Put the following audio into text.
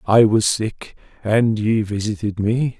I was sick, and ye visited me.